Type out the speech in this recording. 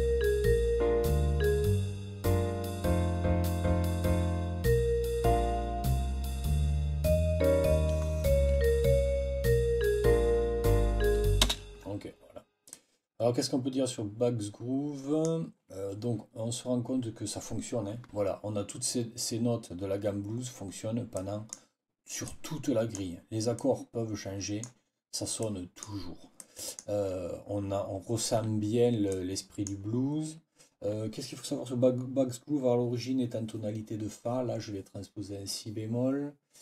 Ok, voilà. Alors qu'est-ce qu'on peut dire sur Bassgroove? Donc on se rend compte que ça fonctionne, hein. Voilà, on a toutes ces notes de la gamme blues fonctionnent sur toute la grille. Les accords peuvent changer, ça sonne toujours. On ressent bien l'esprit du blues. Qu'est-ce qu'il faut savoir sur Bassgroove? À l'origine est en tonalité de Fa, là je l'ai transposé en Si bémol.